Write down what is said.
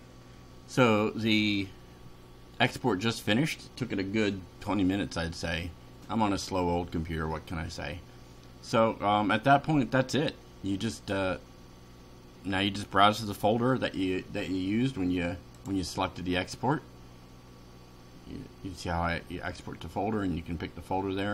So the export just finished. Took it a good 20 minutes, I'd say. I'm on a slow old computer, what can I say? So at that point, that's it. You just now you just browse to the folder that you used when you selected the export. You see how I export to folder, and you can pick the folder there.